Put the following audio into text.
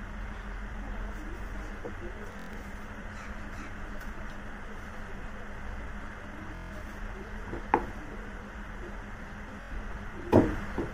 (no speech)